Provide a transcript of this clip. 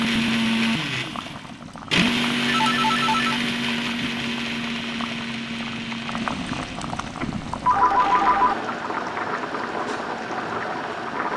(no speech)